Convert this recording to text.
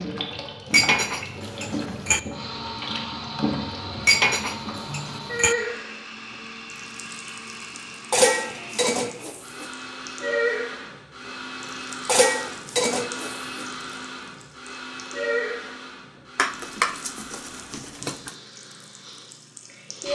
(no speech)